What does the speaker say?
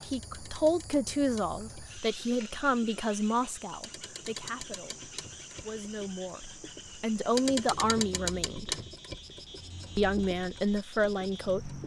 He told Kutuzov that he had come because Moscow, the capital, was no more, and only the army remained. The young man in the fur-lined coat